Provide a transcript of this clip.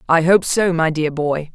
I hope so, my dear boy.